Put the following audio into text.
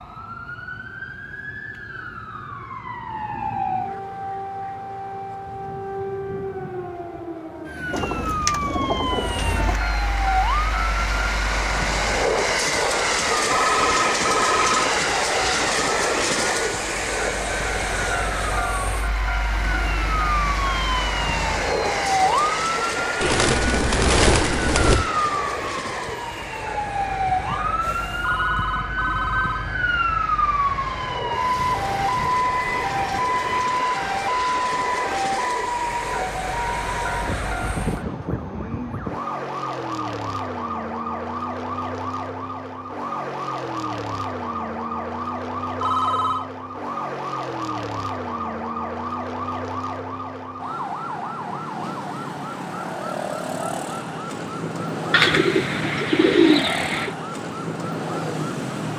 (no speech)